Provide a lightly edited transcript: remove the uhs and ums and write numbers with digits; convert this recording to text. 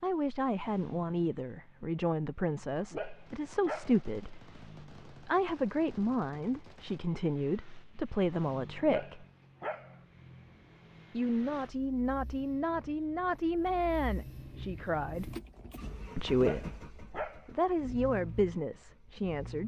"I wish I hadn't one either," rejoined the princess. "It is so stupid. I have a great mind," she continued, "to play them all a trick." "You naughty, naughty, naughty, naughty man!" she cried. "Chew it." "That is your business," she answered.